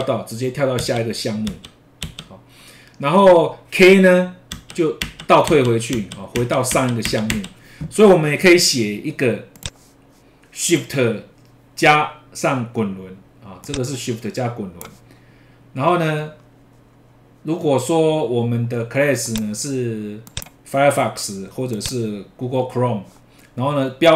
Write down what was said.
到，直接跳到下一个项目。好，然后 K 呢就倒退回去，回到上一个项目。所以我们也可以写一个 Shift 加上滚轮啊，这个是 Shift 加滚轮。然后呢，如果说我们的 class 呢是 Firefox 或者是 Google Chrome， 然后呢标